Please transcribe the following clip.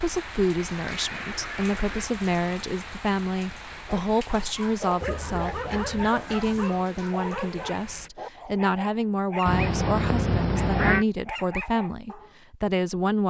purpose of food is nourishment, and the purpose of marriage is the family, the whole question resolves itself into not eating more than one can digest, and not having more wives or husbands than are needed for the family, that is, one